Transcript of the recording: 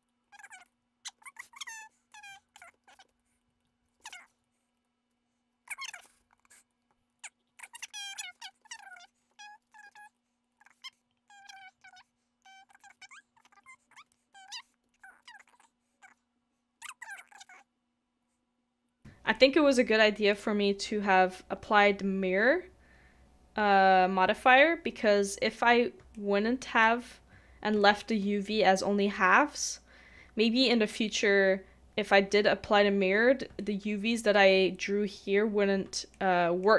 I think it was a good idea for me to have applied the mirror modifier, because if I wouldn't have and left the UV as only halves, maybe in the future, if I did apply the mirror, the UVs that I drew here wouldn't work